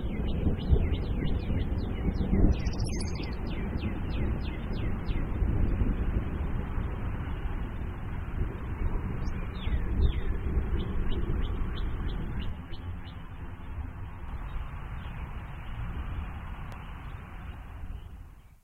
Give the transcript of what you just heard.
(no speech)